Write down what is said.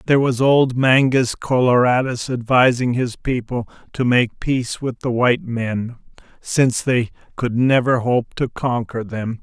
There was old Mangus Coloradus advising his people to make peace with the white men, since they could never hope to conquer them.